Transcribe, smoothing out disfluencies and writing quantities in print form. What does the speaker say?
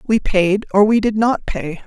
we paid or we did not pay.